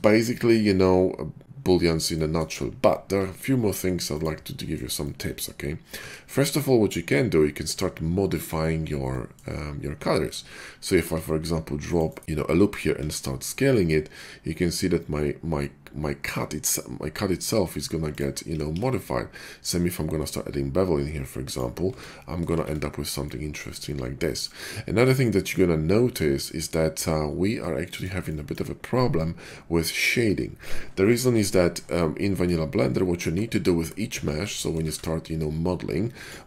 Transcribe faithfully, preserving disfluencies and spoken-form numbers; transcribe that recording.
basically, you know, booleans in a nutshell. But there are a few more things I'd like to, to give you some tips, okay? First of all, what you can do, you can start modifying your um, your colors. So if I, for example, drop, you know, a loop here and start scaling it, you can see that my my my cut it's my cut itself is gonna get, you know, modified. Same if I'm gonna start adding bevel in here, for example, I'm gonna end up with something interesting like this. Another thing that you're gonna notice is that uh, we are actually having a bit of a problem with shading. The reason is that um, in Vanilla Blender, what you need to do with each mesh, so when you start, you know, modeling,